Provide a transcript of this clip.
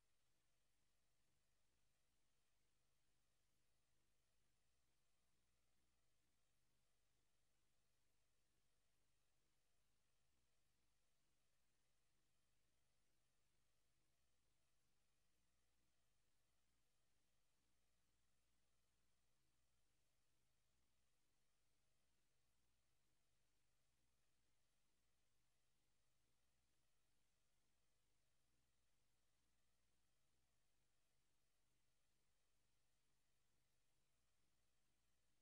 (no speech)